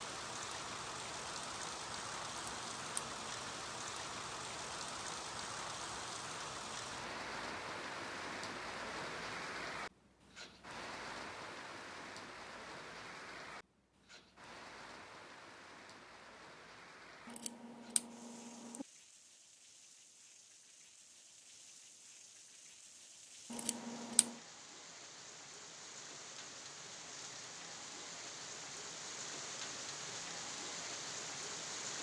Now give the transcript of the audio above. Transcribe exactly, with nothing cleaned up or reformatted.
(no speech)